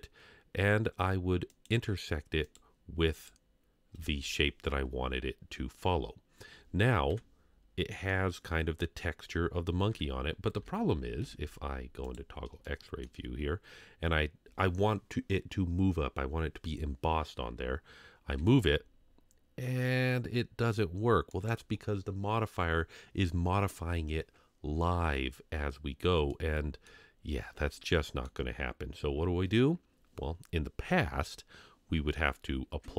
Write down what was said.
and I would intersect it with the shape that I wanted it to follow. Now it has kind of the texture of the monkey on it, but the problem is if I go into toggle X-ray view here and I want it to move up, I want it to be embossed on there, I move it and it doesn't work. Well, that's because the modifier is modifying it live as we go, and yeah, that's just not going to happen. So what do? Well, in the past we would have to apply